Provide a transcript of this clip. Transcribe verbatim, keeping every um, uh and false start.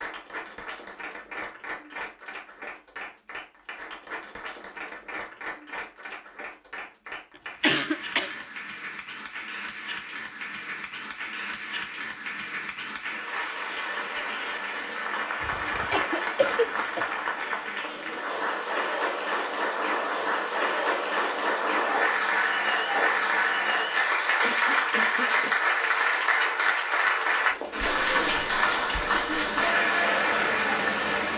(no speech)